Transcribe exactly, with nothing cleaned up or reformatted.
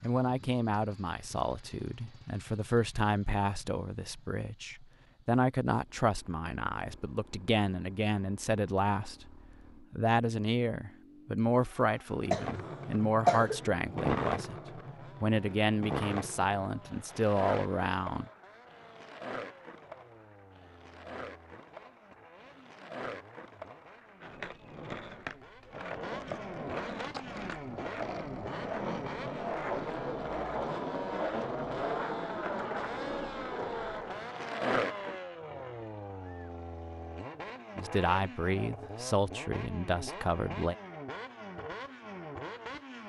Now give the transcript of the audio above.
And when I came out of my solitude, and for the first time passed over this bridge, then I could not trust mine eyes, but looked again and again, and said at last, "That is an ear," but more frightful even, and more heart-strangling was it, when it again became silent and still all around. As did I breathe, sultry and dust-covered lake.